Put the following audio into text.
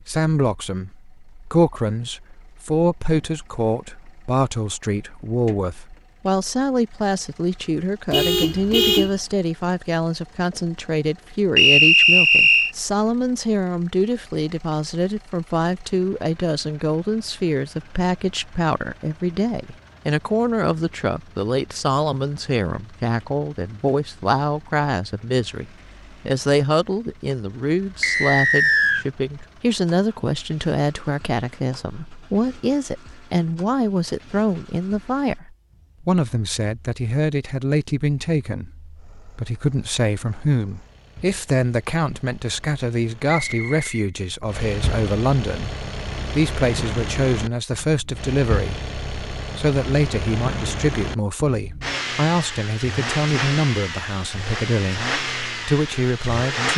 Sam Bloxham, Corcoran's, 4 Potters Court, Bartle Street, Walworth. While Sally placidly chewed her cud and continued to give a steady 5 gallons of concentrated fury at each milking, Solomon's harem dutifully deposited from 5 to a dozen golden spheres of packaged powder every day. In a corner of the truck, the late Solomon's harem cackled and voiced loud cries of misery as they huddled in the rude, slatted shipping. Here's another question to add to our catechism. What is it, and why was it thrown in the fire? One of them said that he heard it had lately been taken, but he couldn't say from whom. If then the Count meant to scatter these ghastly refuges of his over London, these places were chosen as the first of delivery, so that later he might distribute more fully. I asked him if he could tell me the number of the house in Piccadilly, to which he replied